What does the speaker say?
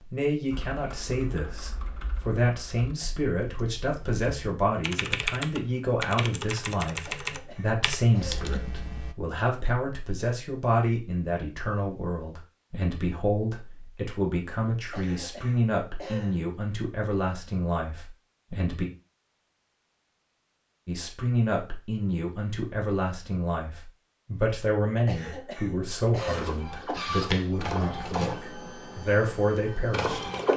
Nay, ye cannot say this, for that same Spirit which doth possess your bodies at the time that ye go out of this life, that same Spirit will have power to possess your body in that eternal world. And behold, it will become a tree springing up in you unto everlasting life, and be springing up in you unto everlasting life. But there were many who were so hardened that they would not look. Therefore they perished.